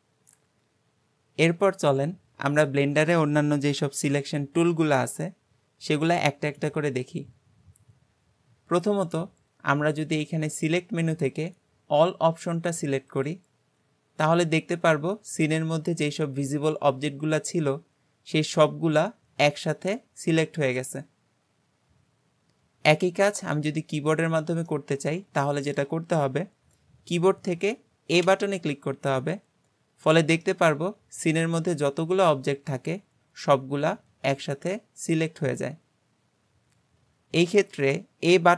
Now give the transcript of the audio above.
এরপর চলেন আমরা ব্লেন্ডারে অন্যান্য যেসব সিলেকশন টুলগুলো আছে সেগুলো একটা একটা করে দেখি। প্রথমত আমরা যদি এখানে সিলেক্ট মেনু থেকে অল অপশনটা সিলেক্ট করি তাহলে দেখতে পারবো সিনের মধ্যে যেসব ভিজিবল অবজেক্টগুলো ছিল সেই সবগুলা একসাথে সিলেক্ট হয়ে গেছে। একই কাজ আমি যদি কিবোর্ডের মাধ্যমে করতে চাই তাহলে যেটা করতে হবে কিবোর্ড থেকে এ বাটনে ক্লিক করতে হবে, ফলে দেখতে পারবো সিনের মধ্যে যতগুলো অবজেক্ট থাকে সবগুলা একসাথে সিলেক্ট হয়ে যায়। এই ক্ষেত্রে এ বাটন